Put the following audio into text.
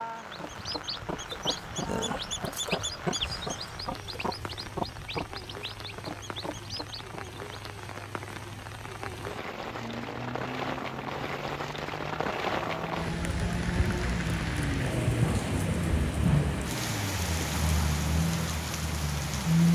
(no speech)